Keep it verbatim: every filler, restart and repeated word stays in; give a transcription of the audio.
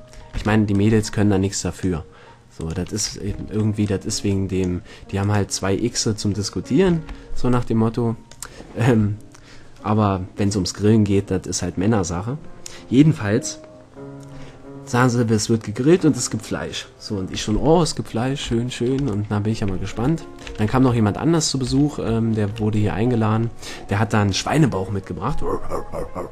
Ich meine, die Mädels können da nichts dafür. So, das ist eben irgendwie, das ist wegen dem, die haben halt zwei Xe zum Diskutieren, so nach dem Motto. Ähm, aber wenn es ums Grillen geht, das ist halt Männersache. Jedenfalls sagen sie, es wird gegrillt und es gibt Fleisch. So, und ich schon, oh, es gibt Fleisch, schön, schön. Und dann bin ich ja mal gespannt. Dann kam noch jemand anders zu Besuch, ähm, der wurde hier eingeladen. Der hat dann Schweinebauch mitgebracht.